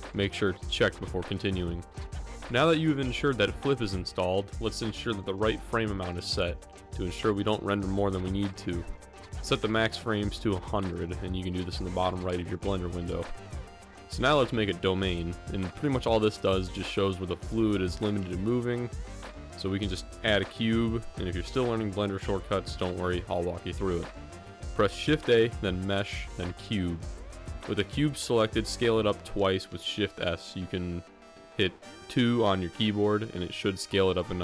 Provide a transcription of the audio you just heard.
make sure to check before continuing. Now that you've ensured that Flip is installed, let's ensure that the right frame amount is set to ensure we don't render more than we need to. Set the max frames to 100, and you can do this in the bottom right of your Blender window. So now let's make a domain, and pretty much all this does just shows where the fluid is limited to moving. So we can just add a cube, and if you're still learning Blender shortcuts, don't worry, I'll walk you through it. Press Shift A, then Mesh, then Cube. With a cube selected, scale it up twice with Shift S. You can hit 2 on your keyboard, and it should scale it up enough